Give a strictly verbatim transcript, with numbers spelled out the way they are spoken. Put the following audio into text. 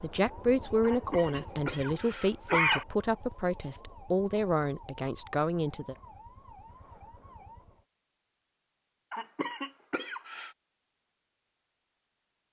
The jackboots were in a corner, and her little feet seemed to put up a protest all their own against going into them.